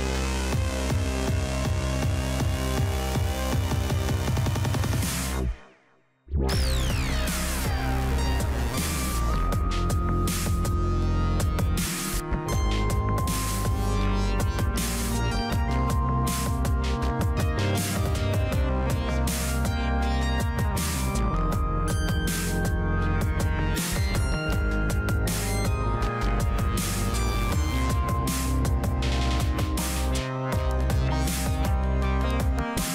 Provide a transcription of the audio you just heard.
(no speech)